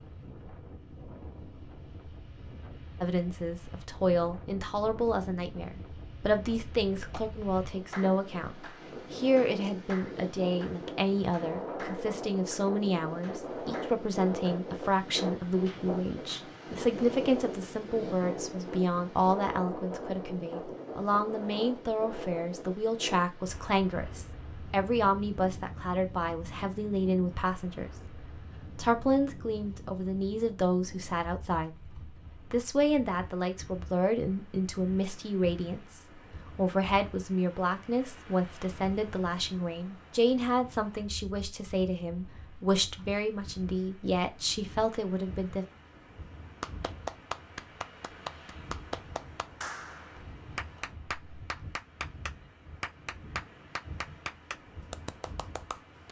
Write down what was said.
evidences of toil intolerable as a nightmare. But of these things Clerkenwell takes no account. Here it had been a day like any other, consisting of so many hours, each representing a fraction of the weekly wage. The significance of the simple words was beyond all that eloquence could have conveyed. Along the main thoroughfares the wheel track was clangorous. Every omnibus that clattered by was heavily laden with passengers. Tarpaulins gleamed over the knees of those who sat outside. This way and that the lights were blurred into a misty radiance. Overhead was mere blackness, whence descended the lashing rain. Jane had something she wished to say to him, wished very much indeed, yet she felt it would have been difficult.